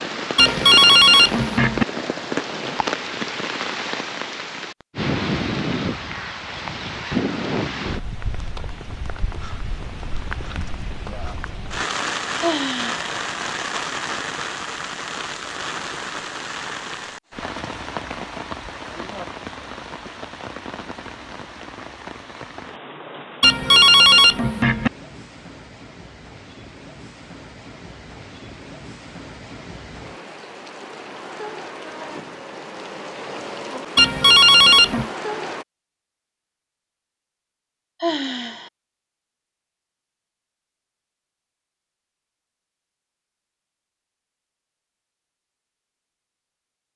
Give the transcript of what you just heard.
(no speech)